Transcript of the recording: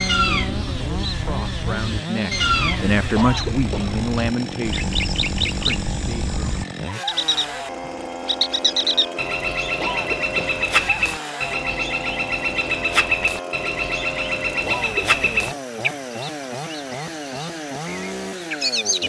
Cross round his neck. Then after much weeping and lamentation, the prince bade her.